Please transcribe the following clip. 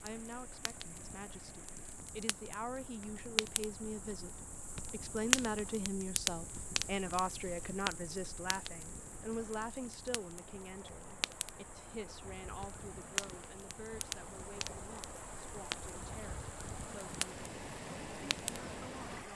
I am now expecting His Majesty. It is the hour he usually pays me a visit. Explain the matter to him yourself. Anne of Austria could not resist laughing, and was laughing still when the king entered. Its hiss ran all through the grove, and the birds that were waking up squawked in terror.